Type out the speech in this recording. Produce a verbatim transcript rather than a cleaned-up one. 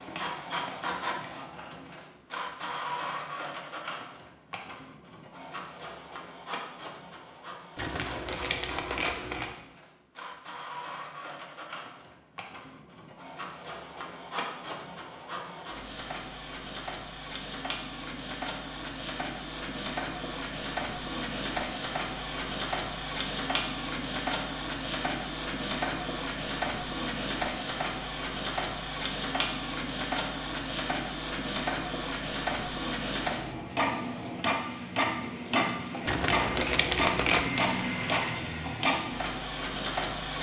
(no speech)